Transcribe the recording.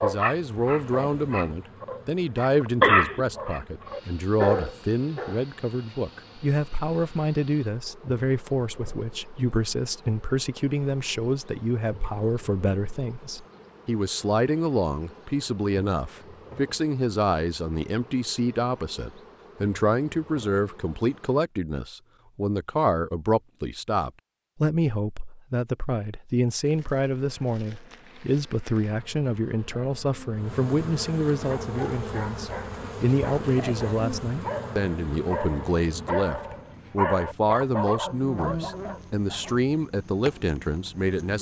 His eyes roved round a moment, then he dived into his breast pocket and drew out a thin, red-covered book. "You have power of mind to do this. The very force with which you persist in persecuting them shows that you have power for better things." He was sliding along, peaceably enough, fixing his eyes on the empty seat opposite, and trying to preserve complete collectedness, when the car abruptly stopped. "Let me hope that the insane pride of this morning, is but the reaction of your internal suffering from witnessing the results of your influence in the outrages of last night." And in the open glazed lift were by far the most numerous, and the stream at the lift entrance made it necessary